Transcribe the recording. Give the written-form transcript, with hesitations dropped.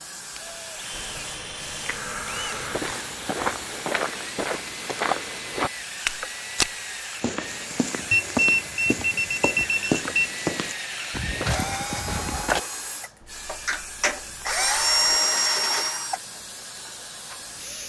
(no speech)